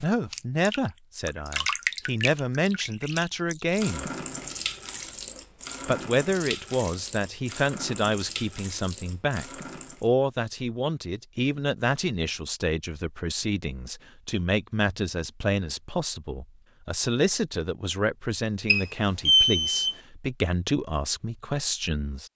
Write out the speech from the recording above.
"No, never," said I. "He never mentioned the matter again." But whether it was that he fancied I was keeping something back, or that he wanted, even at that initial stage of the proceedings, to make matters as plain as possible, a solicitor that was representing the County Police began to ask me questions.